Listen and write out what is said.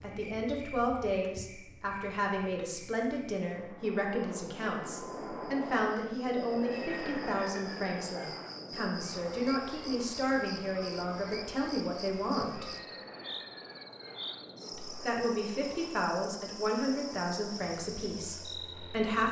At the end of 12 days, after having made a splendid dinner, he reckoned his accounts, and found that he had only 50,000 francs left. "Come, sir, do not keep me starving here any longer, but tell me what they want." "That will be 50 fowls at 100,000 francs apiece, and half